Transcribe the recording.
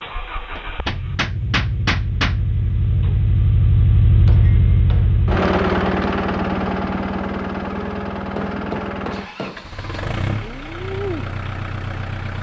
(no speech)